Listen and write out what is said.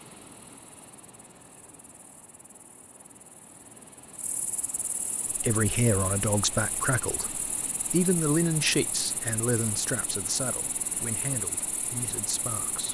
Every hair on a dog's back crackled. Even the linen sheets and leathern straps of the saddle, when handled, emitted sparks.